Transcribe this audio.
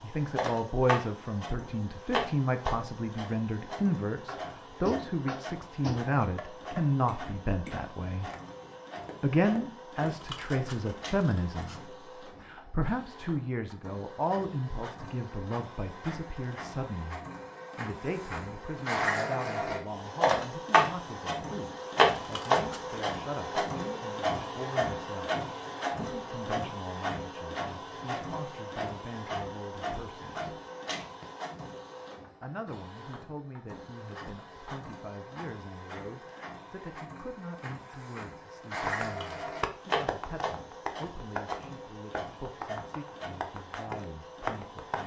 He thinks that while boys of from 13 to 15 might possibly be rendered inverts, those who reach 16 without it cannot be bent that way. Again, as to traces of feminism. Perhaps 2 years ago, all impulse to give the love bite disappeared suddenly. In the daytime, the prisoners are let out into a long hall and if they're not with their food. At night, they are shut up 2 and 4 in the cells. This is conventional model children, and is fostered by the bank and the world of persons. Another one, who told me that he had been 25 years on the road, said that he could not endure to sleep alone. He was a peddler, openly as chief religious books and secretly as his violence pamphlets and